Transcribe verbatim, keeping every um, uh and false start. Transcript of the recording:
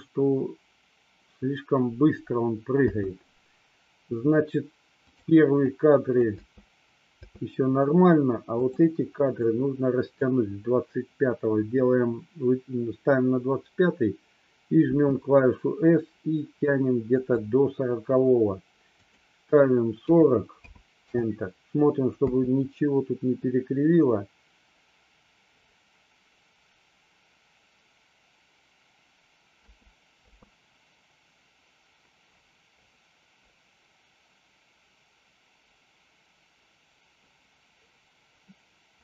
что слишком быстро он прыгает. Значит, первые кадры еще нормально, а вот эти кадры нужно растянуть с двадцать пятого. Делаем, ставим на двадцать пятый и жмем клавишу S и тянем где-то до сорокового. Ставим сорок, Enter. Смотрим, чтобы ничего тут не перекривило.